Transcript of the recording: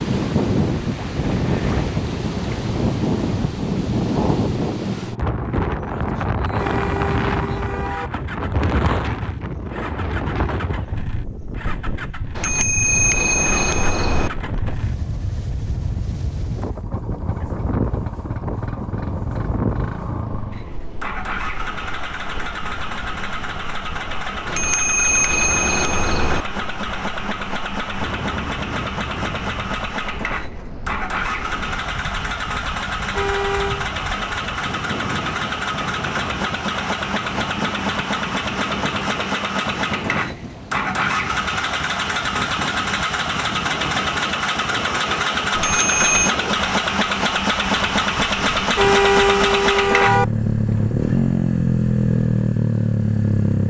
(no speech)